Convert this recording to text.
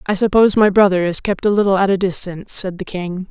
"I suppose my brother is kept a little at a distance," said the king.